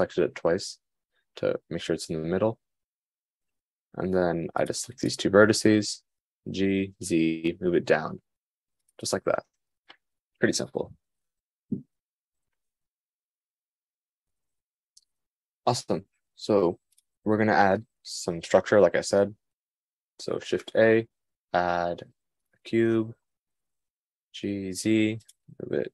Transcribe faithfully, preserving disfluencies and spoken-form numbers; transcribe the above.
selected it twice to make sure it's in the middle. And then I just select these two vertices, G, Z, move it down, just like that. Pretty simple. Awesome. So we're going to add some structure, like I said. So Shift A, add a cube, G, Z, move it